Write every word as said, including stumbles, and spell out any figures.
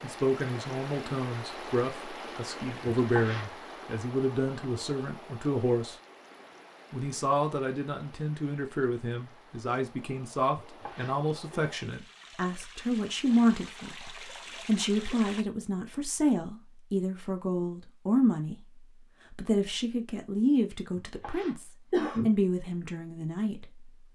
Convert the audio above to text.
He spoke in his normal tones, gruff, husky, overbearing, as he would have done to a servant or to a horse. When he saw that I did not intend to interfere with him, his eyes became soft and almost affectionate. Asked her what she wanted for it, and she replied that it was not for sale, either for gold or money, but that if she could get leave to go to the prince and be with him during the night,